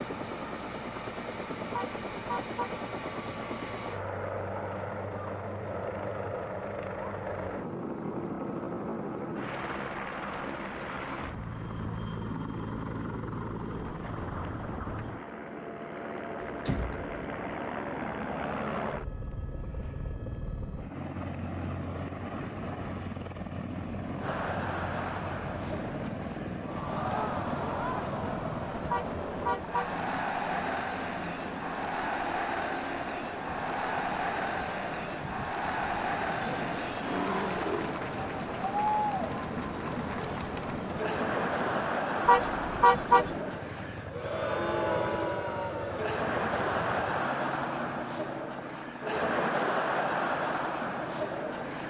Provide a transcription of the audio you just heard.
(no speech)